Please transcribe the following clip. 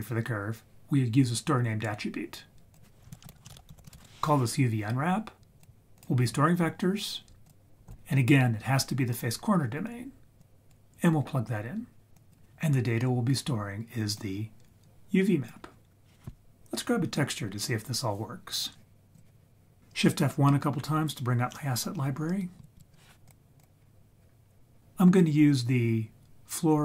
for the curve, we use a store named attribute. Call this UV_unwrap. We'll be storing vectors. And again, it has to be the face corner domain. And we'll plug that in. And the data we'll be storing is the UV map. Let's grab a texture to see if this all works. Shift F1 a couple times to bring up my asset library. I'm going to use the floor